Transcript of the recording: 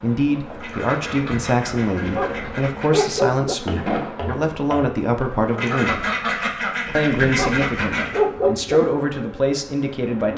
Indeed, the Archduke and Saxon lady, and of course the silent suite, were left alone at the upper part of the room. Gwynplaine grinned significantly, and strode over to the place indicated by